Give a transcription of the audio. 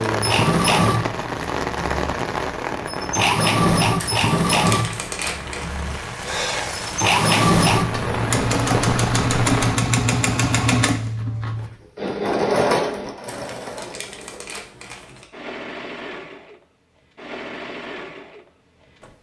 (no speech)